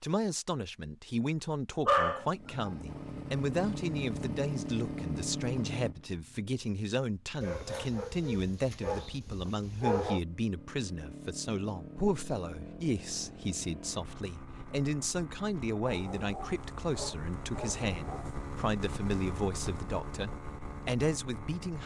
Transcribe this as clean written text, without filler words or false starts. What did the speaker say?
To my astonishment, he went on talking quite calmly, and without any of the dazed look and the strange habit of forgetting his own tongue to continue in that of the people among whom he had been a prisoner for so long. "Poor fellow, yes," he said softly, and in so kindly a way that I crept closer and took his hand, cried the familiar voice of the doctor, and as with beating